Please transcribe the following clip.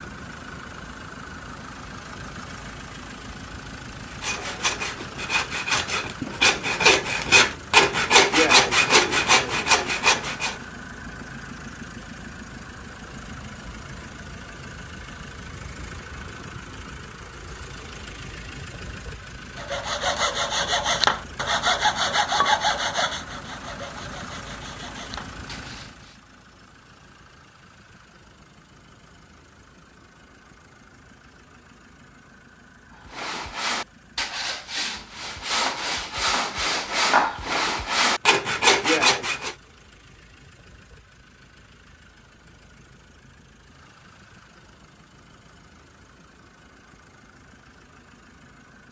(no speech)